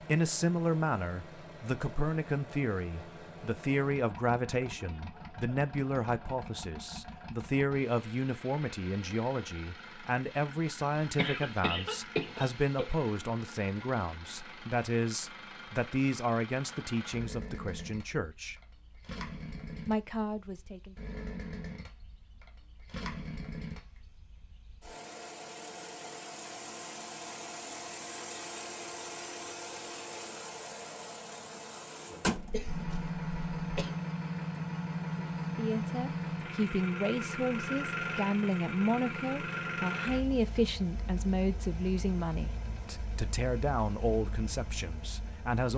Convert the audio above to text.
In a similar manner, the Copernican theory, the theory of gravitation, the nebular hypothesis, the theory of uniformity in geology, and every scientific advance has been opposed on the same grounds, that is, that these are against the teachings of the Christian Church. My card was taken. Theatre, keeping racehorses, gambling at Monaco are highly efficient as modes of losing money. To tear down old conceptions, and has